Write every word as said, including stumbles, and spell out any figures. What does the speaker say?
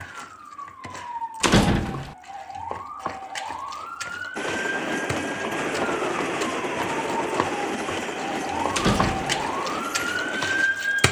(no speech)